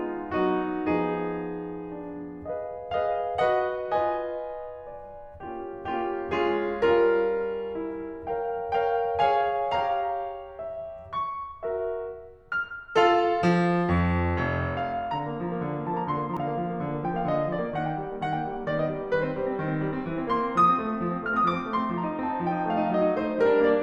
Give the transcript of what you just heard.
(no speech)